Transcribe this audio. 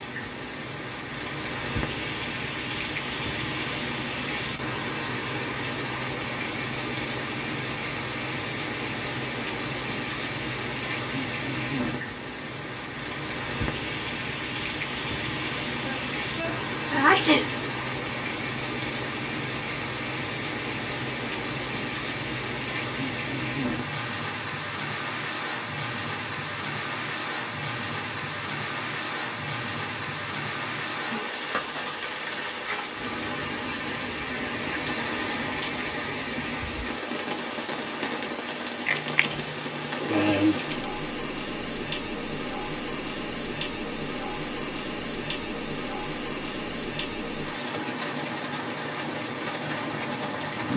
Action!